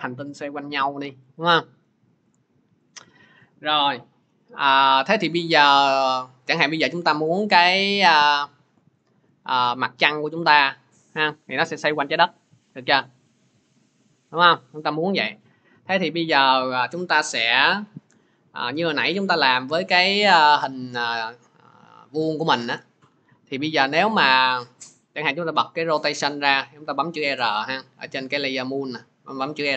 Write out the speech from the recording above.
hành tinh xoay quanh nhau đi, đúng không? Rồi, thế thì bây giờ chẳng hạn bây giờ chúng ta muốn cái mặt trăng của chúng ta ha, thì nó sẽ xoay quanh trái đất, được chưa? Đúng không? Chúng ta muốn vậy. Thế thì bây giờ chúng ta sẽ như hồi nãy chúng ta làm với cái hình vuông của mình á, thì bây giờ nếu mà chẳng hạn chúng ta bật cái rotation ra, chúng ta bấm chữ R ha, ở trên cái layer moon nè, bấm chữ